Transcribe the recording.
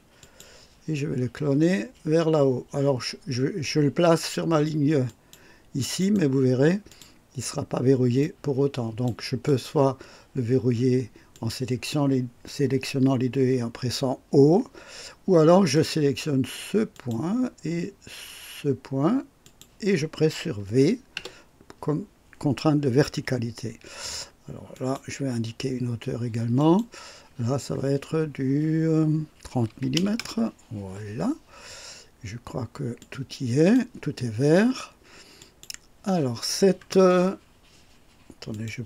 Et je vais le cloner vers là-haut. Alors je le place sur ma ligne ici, mais vous verrez, il ne sera pas verrouillé pour autant. Donc je peux soit le verrouiller en sélectionnant les deux et en pressant haut, ou alors je sélectionne ce point, et je presse sur V comme contrainte de verticalité. Alors là, je vais indiquer une hauteur également. Là, ça va être du 30 mm. Voilà. Je crois que tout y est. Tout est vert. Alors, attendez, je